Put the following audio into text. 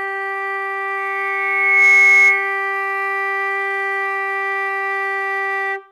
(no speech)